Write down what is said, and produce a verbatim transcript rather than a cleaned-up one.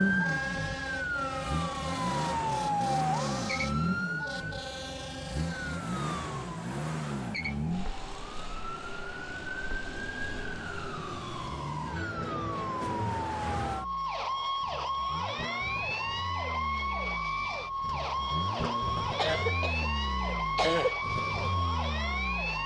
(no speech)